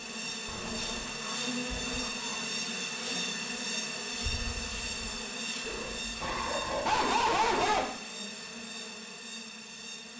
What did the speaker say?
(no speech)